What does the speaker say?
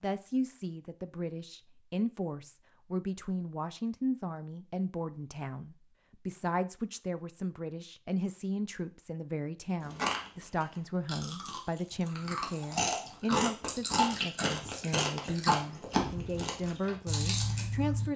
Thus you see that the British in force were between Washington's army and Bordentown, besides which there were some British and Hessian troops in the very town. The stockings were hung by the chimney with care, in hopes that St. Nicholas soon would be there. Engaged in a burglary, transferred